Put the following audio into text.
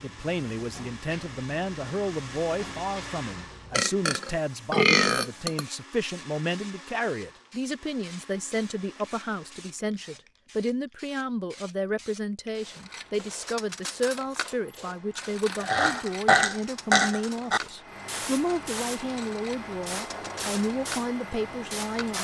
It plainly was the intent of the man to hurl the boy far from him, as soon as Tad's body should have attained sufficient momentum to carry it. These opinions they sent to the upper house to be censured, but in the preamble of their representation they discovered the servile spirit by which they would behold doors to enter from the main office. Remove the right-hand lower drawer, and you will find the papers lying on